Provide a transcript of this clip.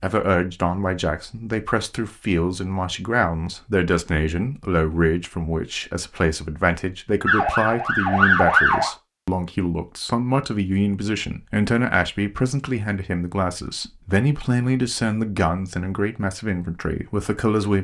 Ever urged on by Jackson, they pressed through fields and marshy grounds, their destination a low ridge from which, as a place of advantage, they could reply to the Union batteries. Longhill looked somewhat of a Union position, and Turner Ashby presently handed him the glasses. Then he plainly discerned the guns and a great mass of infantry, with the colours waving